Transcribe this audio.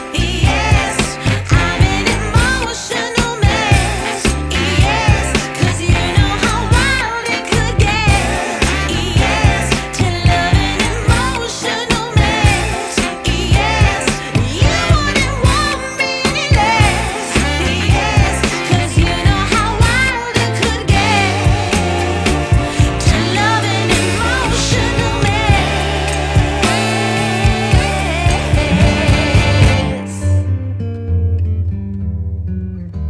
(no speech)